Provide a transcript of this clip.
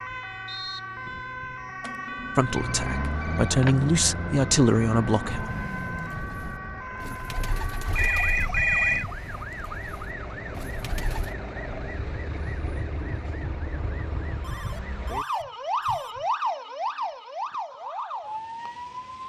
Frontal attack by turning loose the artillery on a blockhound.